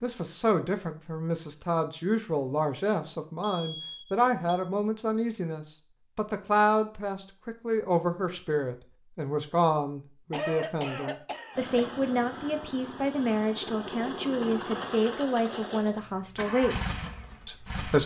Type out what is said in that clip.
This was so different from Mrs. Todd's usual largesse of mind that I had a moment's uneasiness. But the cloud passed quickly over her spirit, and was gone with the offender. The fate would not be appeased by the marriage till Count Julius had saved the life of one of the hostile race.